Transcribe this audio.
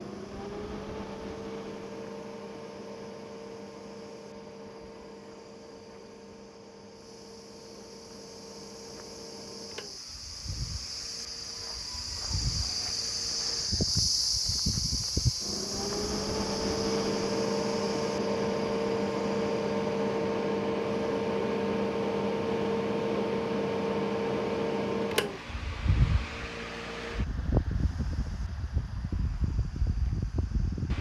(no speech)